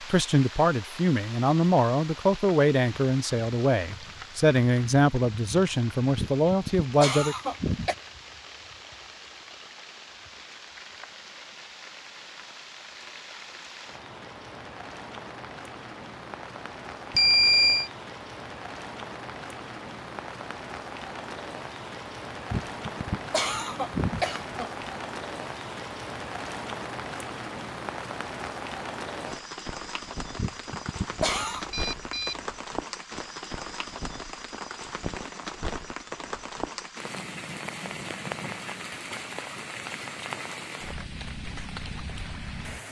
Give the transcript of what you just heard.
Christian departed fuming, and on the morrow the Clotho weighed anchor and sailed away, setting an example of desertion from which the loyalty of bloodletted...